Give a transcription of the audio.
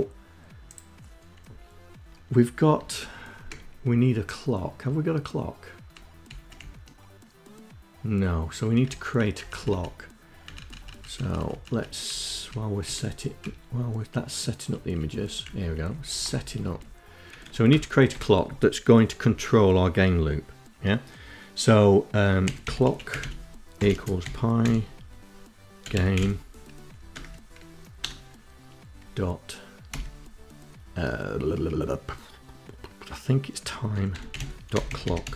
we need a clock. Have we got a clock? No, so we need to create a clock. So let's, while that's setting up the images, here we go, setting up. So we need to create a clock that's going to control our game loop. Yeah. So clock equals pi game dot I think it's time dot clock.